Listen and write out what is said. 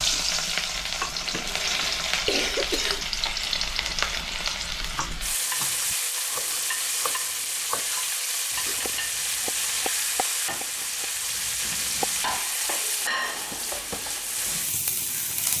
(no speech)